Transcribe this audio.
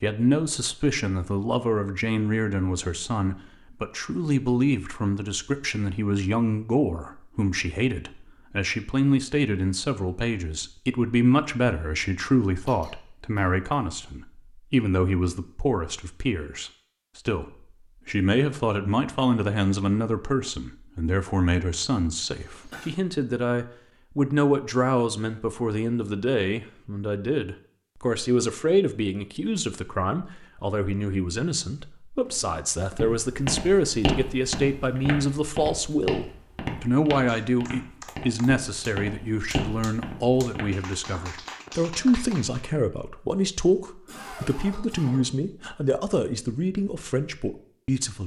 He had no suspicion that the lover of Jane Reardon was her son, but truly believed from the description that he was young Gore, whom she hated, as she plainly stated in several pages. It would be much better, as she truly thought, to marry Coniston, even though he was the poorest of peers. Still, she may have thought it might fall into the hands of another person, and therefore made her son safe. She hinted that I would know what drows meant before the end of the day, and I did. Of course, he was afraid of being accused of the crime, although he knew he was innocent. But besides that, there was the conspiracy to get the estate by means of the false will. To know why I do, it is necessary that you should learn all that we have discovered. There are two things I care about. One is talk with the people that amuse me, and the other is the reading of French books. Beautiful